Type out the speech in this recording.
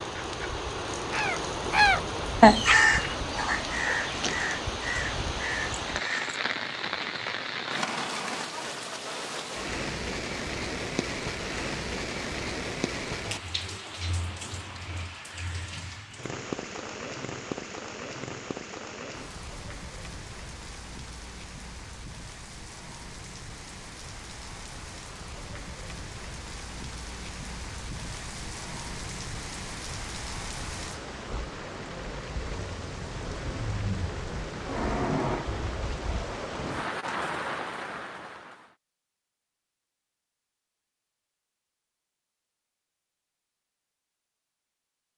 (no speech)